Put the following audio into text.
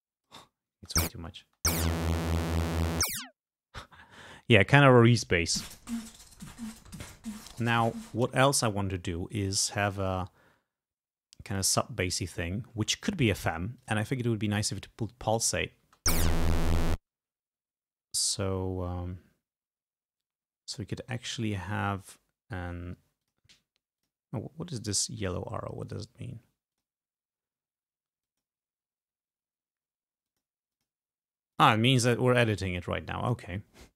It's way too much. Yeah, kind of a respace. Now, what else I want to do is have a kind of sub-bassy thing, which could be FM, and I figured it would be nice if it would pulsate. So, so we could actually have an... Oh, what is this yellow arrow? What does it mean? Ah, it means that we're editing it right now. Okay.